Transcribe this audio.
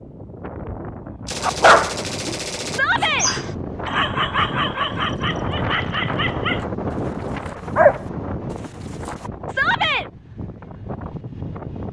Stop it! Stop it!